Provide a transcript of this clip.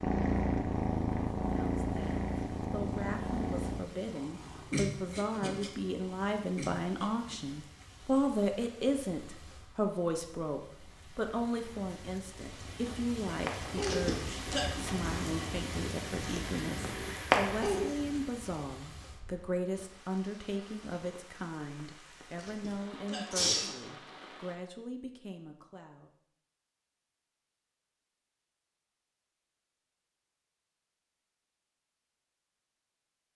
Raffle was forbidden, the bazaar would be enlivened by an auction. Father, it isn't. Her voice broke, but only for an instant. If you like, he urged, smiling faintly at her eagerness. The Wesleyan Bazaar, the greatest undertaking of its kind ever known in Berkeley, gradually became a cloud.